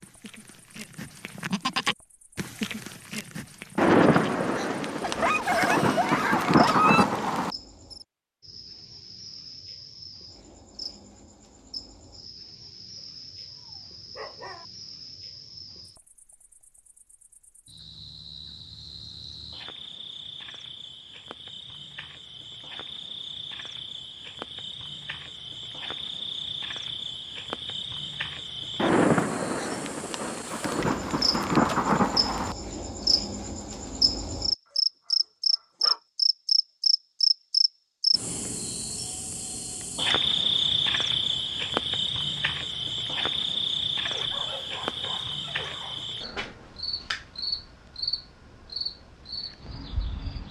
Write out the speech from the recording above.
(no speech)